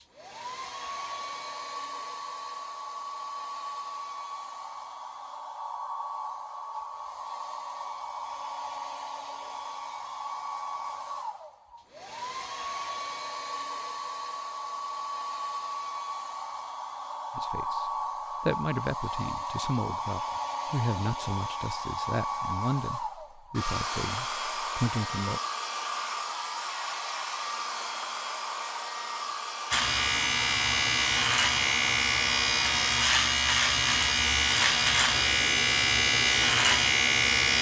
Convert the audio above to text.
His face. That might have appertained to some old god. We have not so much dust as that in London, replied Fagin, pointing to Milton.